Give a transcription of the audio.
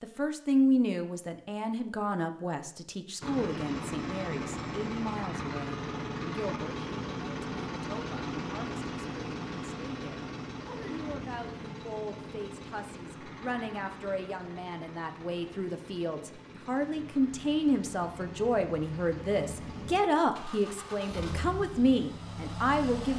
The first thing we knew was that Anne had gone up west to teach school again at St. Mary's, 80 miles away. And Gilbert even went to Manitoba on a harvest excursion and stayed there. What knew about you bold-faced hussies running after a young man in that way through the fields? Hardly contain himself for joy when he heard this. "Get up," he exclaimed, "and come with me, and I will give